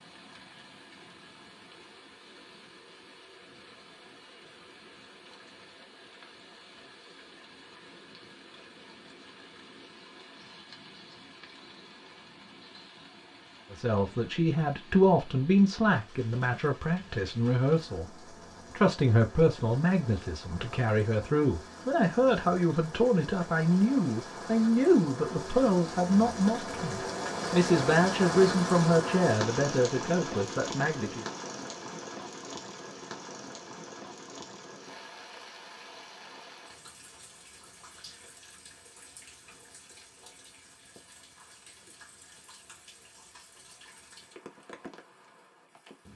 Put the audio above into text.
Herself that she had too often been slack in the matter of practice and rehearsal, trusting her personal magnetism to carry her through. When I heard how you had torn it up, I knew that the pearls had not mocked me. Mrs. Batch had risen from her chair, the better to cope with such magnitude.